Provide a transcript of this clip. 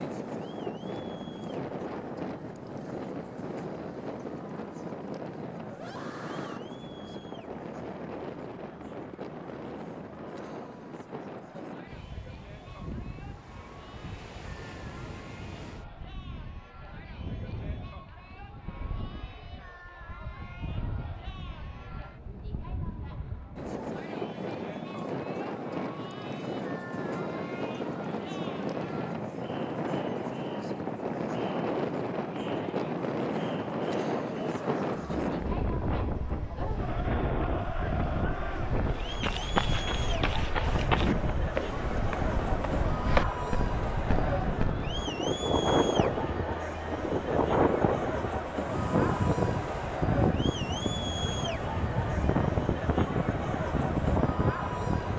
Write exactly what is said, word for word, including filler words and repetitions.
(no speech)